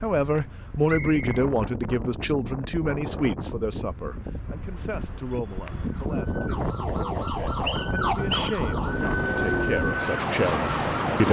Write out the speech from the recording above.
However, Mole-Brigida wanted to give the children too many sweets for their supper, and confessed to Romola the last thing before they were dead, and it would be a shame not to take care of such cherubs.